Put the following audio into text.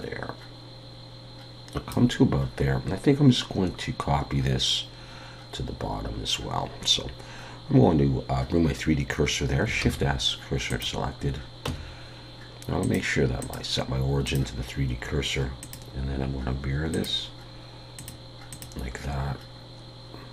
there. I'll come to about there. And I think I'm just going to copy this to the bottom as well. So I'm going to bring my 3D cursor there, Shift S, cursor selected. Now I'll make sure that I set my origin to the 3D cursor, and then I'm going to mirror this like that.